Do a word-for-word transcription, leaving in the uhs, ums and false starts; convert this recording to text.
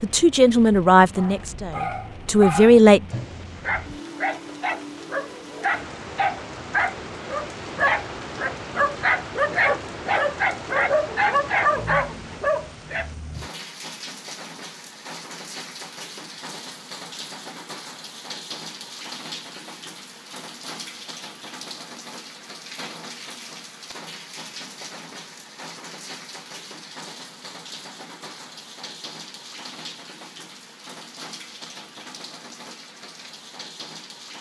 The two gentlemen arrived the next day, to a very late...